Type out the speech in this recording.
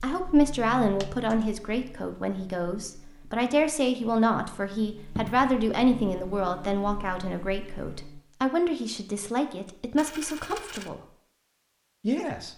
I hope Mr. Allen will put on his greatcoat when he goes, but I dare say he will not, for he had rather do anything in the world than walk out in a greatcoat. I wonder he should dislike it. It must be so comfortable. Yes,